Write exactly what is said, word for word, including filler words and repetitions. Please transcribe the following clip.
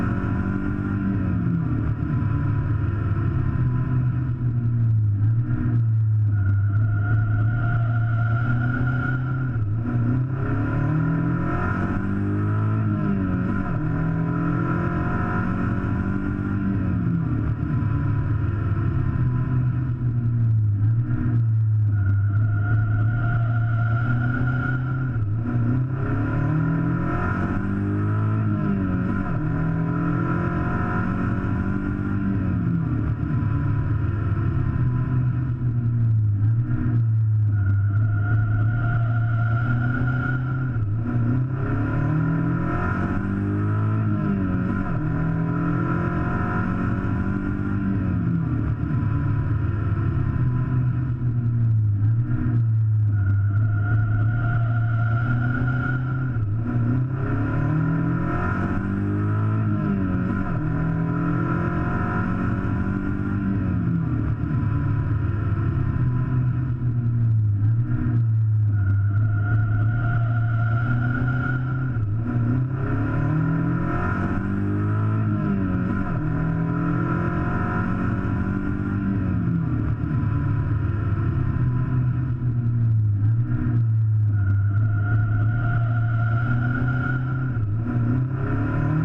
(no speech)